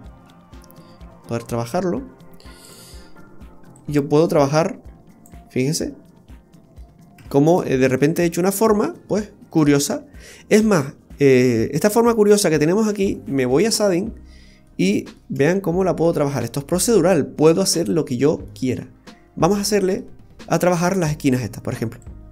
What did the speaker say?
poder trabajarlo. Yo puedo trabajar, fíjense, como de repente he hecho una forma, pues, curiosa. Es más, esta forma curiosa que tenemos aquí, me voy a shading y vean cómo la puedo trabajar. Esto es procedural, puedo hacer lo que yo quiera. Vamos a hacerle a trabajar las esquinas estas, por ejemplo.